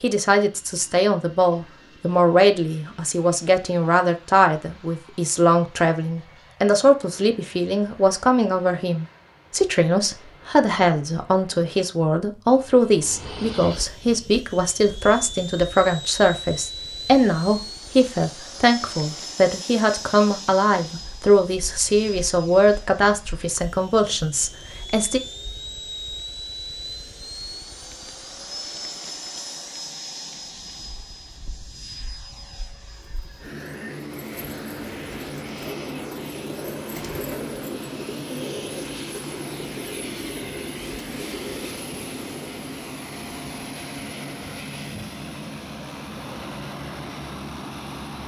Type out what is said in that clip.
He decided to stay on the ball, the more readily as he was getting rather tired with his long travelling, and a sort of sleepy feeling was coming over him. Citrinus had held onto his word all through this, because his beak was still thrust into the fragrant surface, and now he felt thankful that he had come alive through this series of world catastrophes and convulsions, and still